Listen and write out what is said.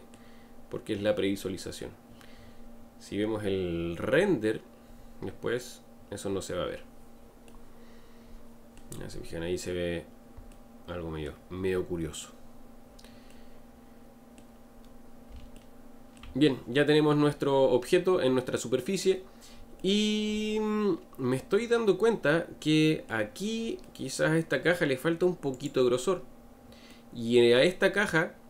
porque es la previsualización. Si vemos el render, después eso no se va a ver. Ya se fijan, ahí se ve algo medio curioso. Bien, ya tenemos nuestro objeto en nuestra superficie. Y me estoy dando cuenta que aquí quizás a esta caja le falta un poquito de grosor. Y a esta caja